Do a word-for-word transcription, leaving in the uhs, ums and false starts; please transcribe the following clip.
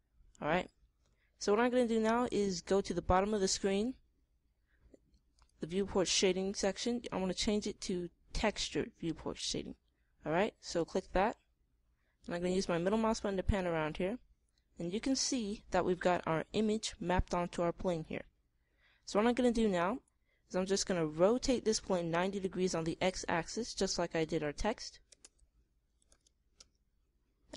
Alright, so what I'm going to do now is go to the bottom of the screen, the viewport shading section. I want to change it to textured viewport shading. Alright, so click that, and I'm going to use my middle mouse button to pan around here, and you can see that we've got our image mapped onto our plane here. So what I'm going to do now is I'm just going to rotate this plane ninety degrees on the x-axis, just like I did our text.